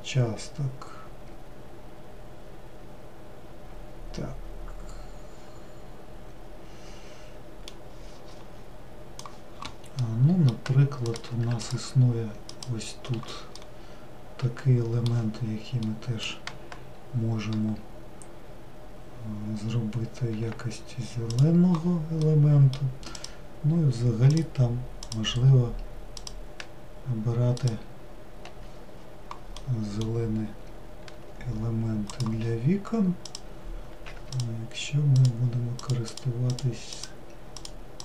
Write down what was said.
часток. Так. Ну, наприклад, у нас існує ось тут такий елемент, який ми теж можемо зробити в якості зеленого елементу. Ну і взагалі там можливо обирати зелені елементи для вікон, якщо ми будемо користуватись